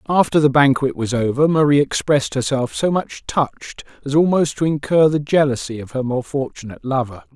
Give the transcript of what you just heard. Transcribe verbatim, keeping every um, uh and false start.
After the banquet was over, Marie expressed herself so much touched as almost to incur the jealousy of her more fortunate lover.